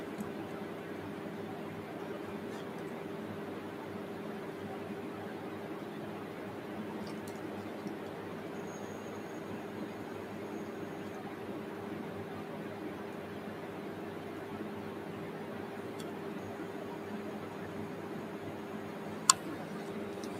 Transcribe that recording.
(no speech)